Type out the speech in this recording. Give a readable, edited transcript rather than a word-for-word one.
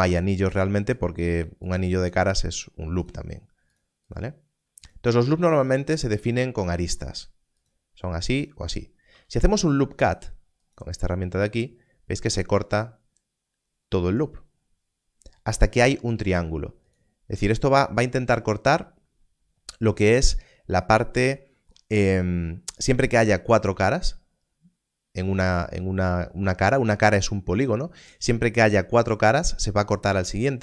hay anillos realmente porque un anillo de caras es un loop también, ¿vale? Entonces los loops normalmente se definen con aristas. Son así o así. Si hacemos un loop cut con esta herramienta de aquí, veis que se corta todo el loop hasta que hay un triángulo. Es decir, esto va a intentar cortar lo que es la parte, siempre que haya 4 caras en una cara es un polígono, siempre que haya 4 caras se va a cortar al siguiente.